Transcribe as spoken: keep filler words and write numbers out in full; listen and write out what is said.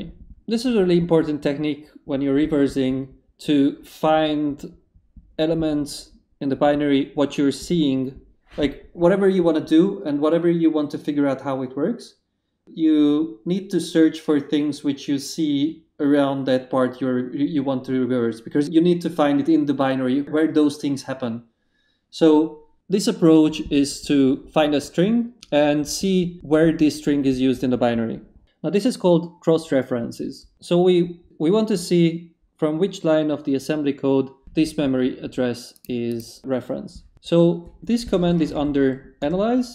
This is a really important technique when you're reversing, to find elements in the binary, what you're seeing, like whatever you want to do and whatever you want to figure out how it works. You need to search for things which you see around that part you're, you want to reverse, because you need to find it in the binary where those things happen. So this approach is to find a string and see where this string is used in the binary. Now this is called cross-references. So we, we want to see from which line of the assembly code this memory address is referenced. So this command is under analyze,